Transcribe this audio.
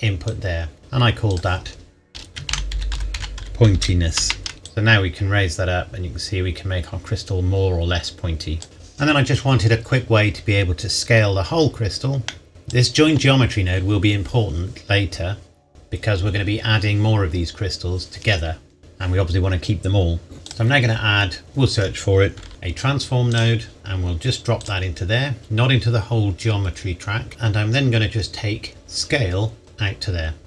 input there, and I called that pointiness. So now we can raise that up and you can see we can make our crystal more or less pointy. And then I just wanted a quick way to be able to scale the whole crystal. This join geometry node will be important later because we're going to be adding more of these crystals together and we obviously want to keep them all. So I'm now going to add, we'll search for it, a transform node, and we'll just drop that into there, not into the whole geometry track. And I'm then going to just take scale out to there.